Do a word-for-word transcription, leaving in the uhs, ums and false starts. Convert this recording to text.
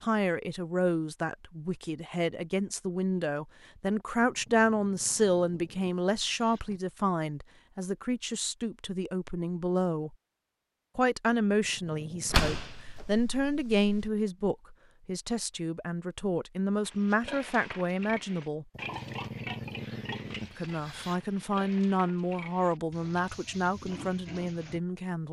Higher it arose, that wicked head, against the window, then crouched down on the sill and became less sharply defined as the creature stooped to the opening below. Quite unemotionally he spoke, then turned again to his book, his test tube and retort in the most matter-of-fact way imaginable. Enough, I can find none more horrible than that which now confronted me in the dim candle.